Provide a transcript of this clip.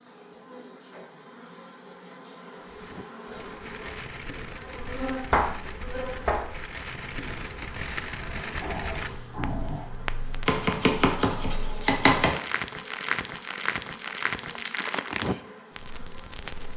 (no speech)